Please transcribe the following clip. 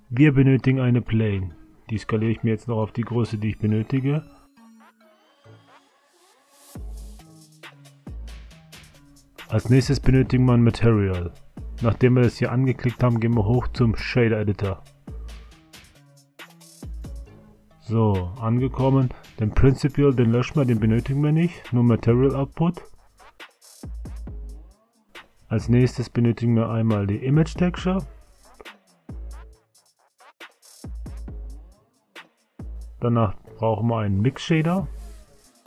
Wir benötigen eine Plane. Die skaliere ich mir jetzt noch auf die Größe, die ich benötige. Als nächstes benötigen wir ein Material. Nachdem wir das hier angeklickt haben, gehen wir hoch zum Shader Editor. So, angekommen. Den Principal, den löschen wir, den benötigen wir nicht. Nur Material Output. Als nächstes benötigen wir einmal die Image Texture. Danach brauchen wir einen Mix Shader.